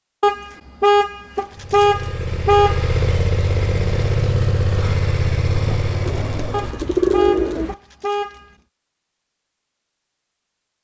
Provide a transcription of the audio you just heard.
(no speech)